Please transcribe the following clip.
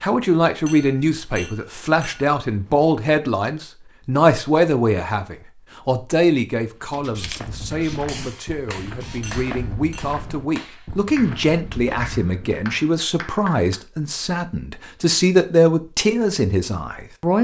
How would you like to read a newspaper that flashed out in bold headlines, "Nice weather we are having," or daily gave columns to the same old material you had been reading week after week? Looking gently at him again, she was surprised and saddened to see that there were tears in his eyes.